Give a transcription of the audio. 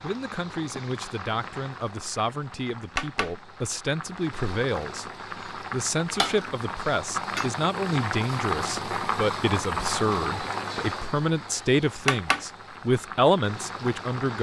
But in the countries in which the doctrine of the sovereignty of the people ostensibly prevails, the censorship of the press is not only dangerous, but it is absurd, a permanent state of things, with elements which undergo